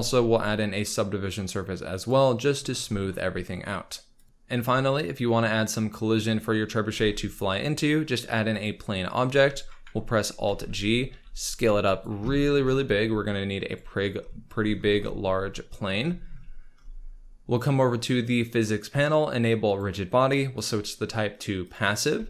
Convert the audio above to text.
Also, we'll add in a subdivision surface as well, just to smooth everything out. And finally, if you want to add some collision for your trebuchet to fly into, just add in a plane object. We'll press Alt-G, scale it up really big. We're going to need a pretty big, large plane. We'll come over to the physics panel, enable rigid body. We'll switch the type to passive.